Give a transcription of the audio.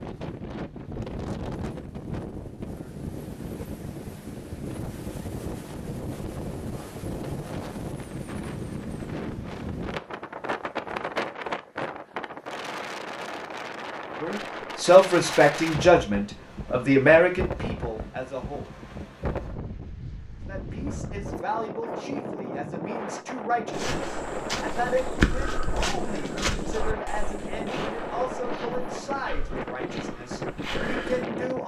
Self-respecting judgment of the American people as a whole. That peace is valuable chiefly as a means to righteousness, and that it could only be considered as an end when it also coincides with righteousness. We can do